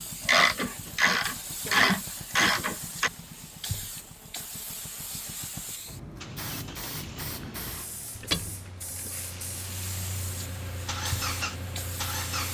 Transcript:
(no speech)